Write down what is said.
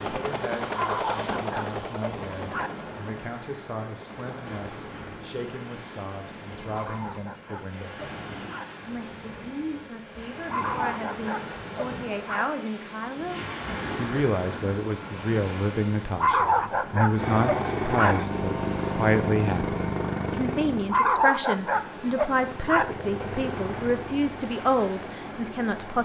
head, and recount his slim neck, shaking with sobs and throbbing against the window. Am I sickening for a fever before I have been 48 hours in Cairo? He realized that it was the real living Natasha, and he was not surprised but quietly happy. Convenient expression, and applies perfectly to people who refuse to be old and cannot possibly